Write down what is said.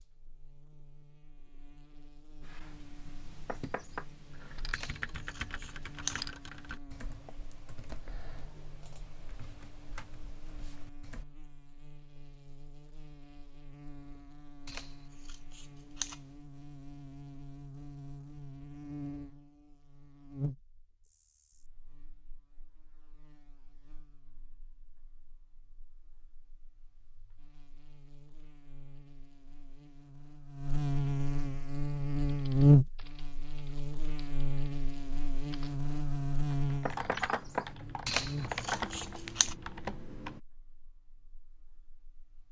(no speech)